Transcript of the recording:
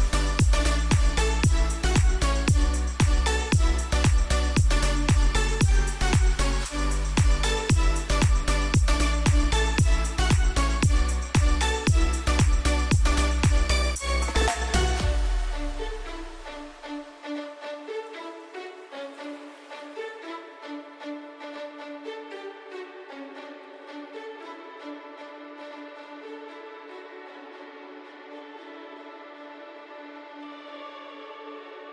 (no speech)